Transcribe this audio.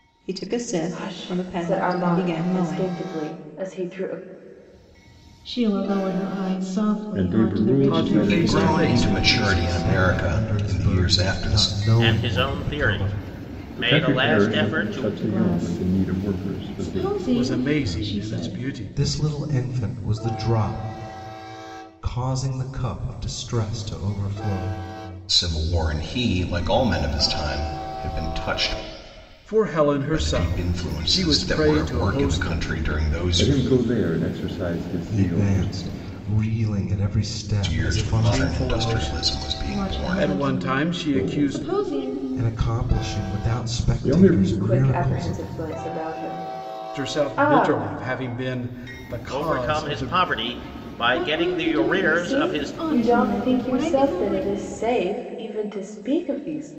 He took a sip from a pen and began mowing. Instinctively, as he threw. Sheila lowered her eyes softly onto the rigid. He grew into maturity in America in the years after this. And his own theory made a last effort to It was amazing in its beauty. This little infant was the drop, causing the cup of distress to overflow. Civil War, and he, like all men of his time, had been touched. For Helen herself, she was prey to a host of country during those years. Let him go there and exercise his zeal. He advanced, reeling at every step. Years when modern industrialism was being born. At one time, she accused and accomplishing without spectators miracles herself bitterly of having been the cause overcome his poverty by getting the arrears of his. You don't think yourself that it is safe even to speak of these